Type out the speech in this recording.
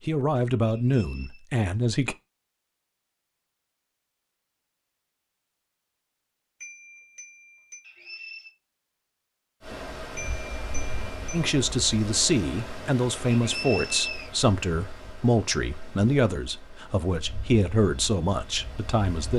He arrived about noon, and as he... anxious to see the sea and those famous forts, Sumter, Moultrie, and the others, of which he had heard so much, the time as this.